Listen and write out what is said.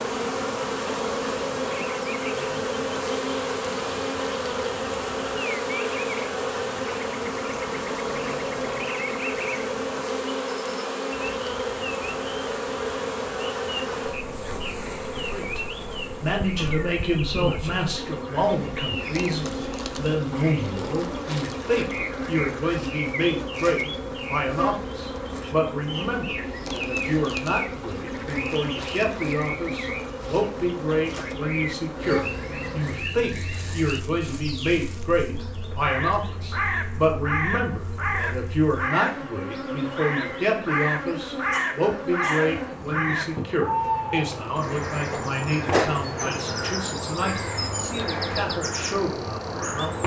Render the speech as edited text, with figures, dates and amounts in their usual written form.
Managing to make himself master of all the countries then known to the world, you think you're going to be made great by an office. But remember that if you are not great before you get the office, won't be great when you secure it. You think you're going to be made great by an office. But remember that if you are not great before you get the office, won't be great when you secure it. Now I went back to my native town of Massachusetts, and I see the cattle show down there. Now,